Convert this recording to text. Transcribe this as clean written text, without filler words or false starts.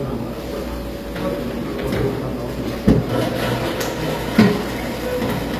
(no speech)